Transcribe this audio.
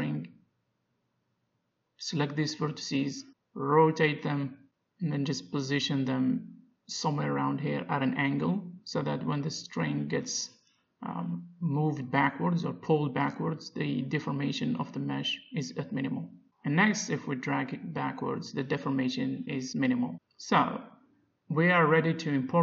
select these vertices, rotate them, and then just position them somewhere around here at an angle, so that when the string gets moved backwards or pulled backwards, the deformation of the mesh is at minimal. And next, if we drag it backwards, the deformation is minimal. So we are ready to import